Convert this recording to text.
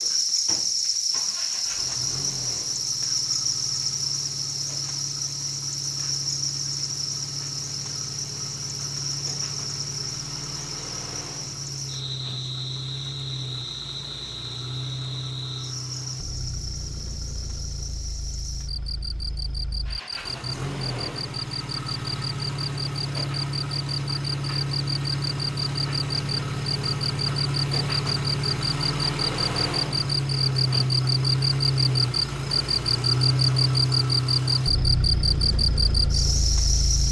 (no speech)